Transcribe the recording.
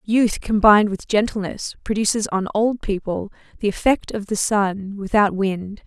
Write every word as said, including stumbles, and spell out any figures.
Youth combined with gentleness produces on old people the effect of the sun without wind,